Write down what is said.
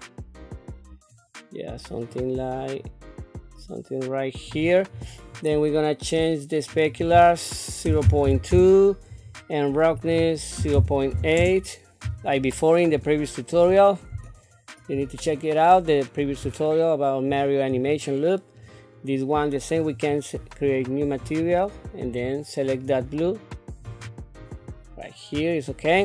Yeah, something right here. Then we're gonna change the specular 0.2 and roughness 0.8, like before in the previous tutorial. You need to check it out, the previous tutorial about Mario animation loop. This one the same, we can create new material and then select that blue right here is okay.